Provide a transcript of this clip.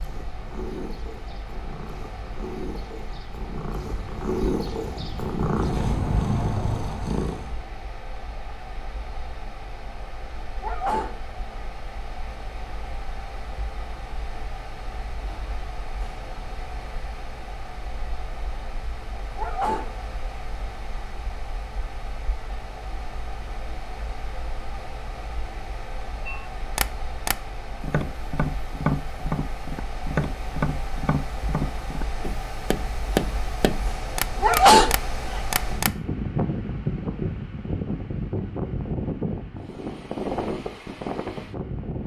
(no speech)